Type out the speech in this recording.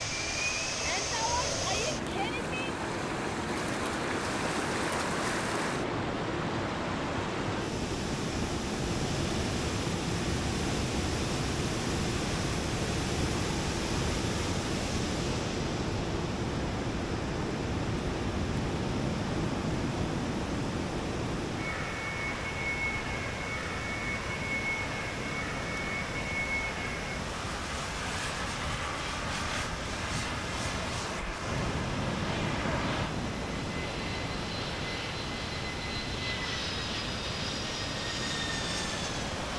And Noah, are you kidding me?